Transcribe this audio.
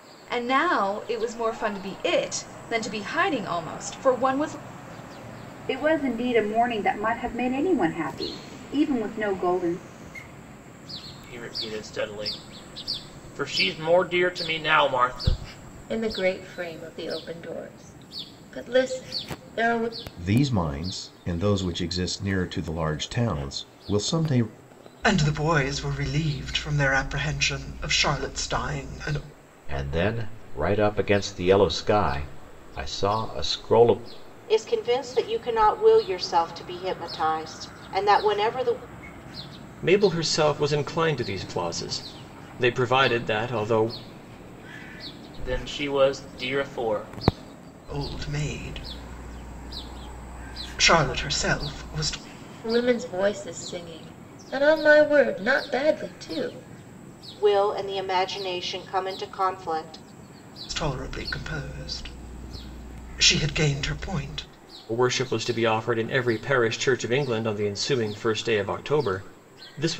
And now it was more fun to be it than to be hiding almost, for one was... It was indeed a morning that might have made anyone happy, even with no Golden. He repeated steadily. For she's more dear to me now, Martha. In the great frame of the open doors. But listen, there are... These mines, and those which exist nearer to the large towns, will someday... And the boys were relieved from their apprehension of Charlotte's dying, and... And then, right up against the yellow sky, I saw a scroll of... Is convinced that you cannot will yourself to be hypnotized, and that whenever the... Mabel herself was inclined to these clauses. They provided that, although... Then she was dear afore. Old maid. Charlotte herself was... Women's voices singing, and on my word, not badly, too. Will and the imagination come into conflict. Tolerably composed. She had gained her point. Worship was to be offered in every parish church of England on the ensuing first day of October. This